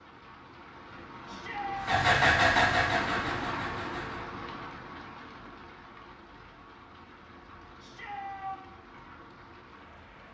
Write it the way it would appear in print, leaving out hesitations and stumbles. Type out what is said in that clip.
(no speech)